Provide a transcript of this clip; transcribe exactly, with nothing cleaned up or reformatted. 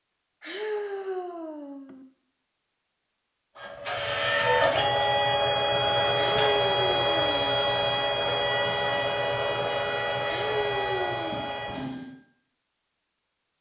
(no speech)